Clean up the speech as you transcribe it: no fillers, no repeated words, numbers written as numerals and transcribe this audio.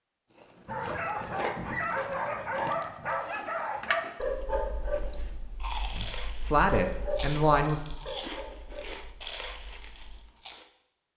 Flatted, and the line was